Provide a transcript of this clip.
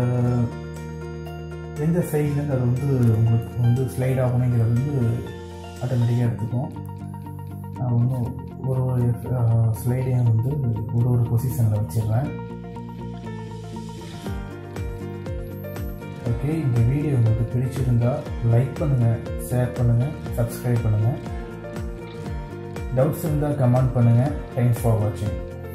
எந்த சைட்லேருந்து அது வந்து உங்களுக்கு வந்து ஸ்லைட் ஆகணுங்கிறது வந்து ஆட்டோமேட்டிக்காக எடுத்துக்கும். நான் ஒன்றும் ஒரு ஸ்லைடையும் வந்து ஒரு பொசிஷனில் வச்சிடுறேன். ஓகே, இந்த வீடியோ உங்களுக்கு பிடிச்சிருந்தால் லைக் பண்ணுங்கள், ஷேர் பண்ணுங்கள், சப்ஸ்கிரைப் பண்ணுங்கள். டவுட்ஸ் இருந்தால் கமெண்ட் பண்ணுங்கள். தேங்க்ஸ் ஃபார் வாட்சிங்.